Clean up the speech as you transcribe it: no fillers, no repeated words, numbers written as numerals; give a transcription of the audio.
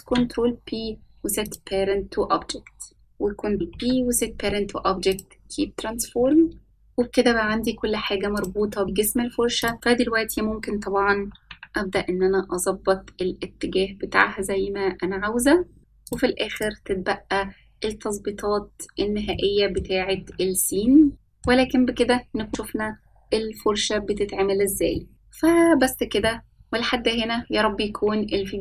كنترول P وset parent to object، وكنترول P وset parent to object keep transform. وبكده بقى عندي كل حاجة مربوطة بجسم الفرشة. فدلوقتي ممكن طبعا أبدأ إن أنا أظبط الاتجاه بتاعها زي ما أنا عاوزة، وفي الآخر تتبقى التظبيطات النهائية بتاعة السين. ولكن بكده نشوفنا الفرشة بتتعمل إزاي. فبس كده، ولحد هنا يا رب يكون الفيديو